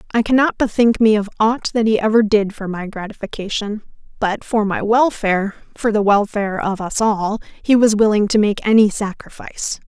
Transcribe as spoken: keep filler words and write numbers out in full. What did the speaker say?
I cannot bethink me of aught that he ever did for my gratification, but for my welfare, for the welfare of us all, he was willing to make any sacrifice.